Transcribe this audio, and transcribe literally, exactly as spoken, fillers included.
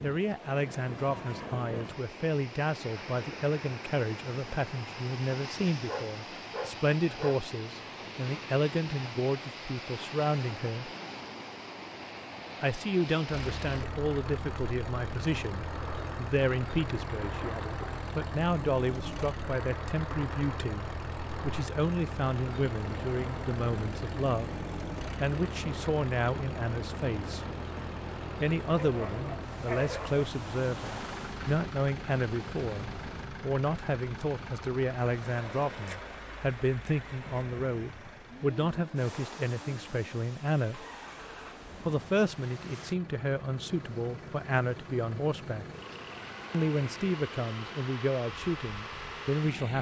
Darya Alexandrovna's eyes were fairly dazzled by the elegant carriage of a pattern she had never seen before, the splendid horses, and the elegant and gorgeous people surrounding her. "I see you don't understand all the difficulty of my position there in Petersburg," she added. But now Dolly was struck by that temporary beauty which is only found in women during the moments of love, and which she saw now in Anna's face. Any other woman, a less close observer, not knowing Anna before, or not having thought as Darya Alexandrovna had been thinking on the road, would not have noticed anything special in Anna. For the first minute it seemed to her unsuitable for Anna to be on horseback. "Only when Stiva comes and we go out shooting, then we shall have